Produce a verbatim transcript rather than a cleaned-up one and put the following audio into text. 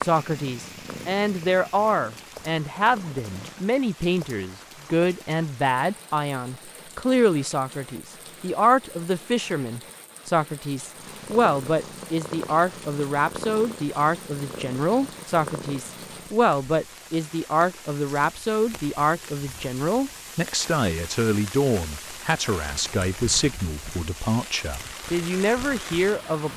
Socrates, and there are, and have been, many painters, good and bad? Ion, clearly, Socrates. The art of the fisherman. Socrates, well, but is the art of the rhapsode the art of the general? Socrates, well, but is the art of the rhapsode the art of the general? Next day at early dawn, Hatteras gave the signal for departure. Did you never hear of a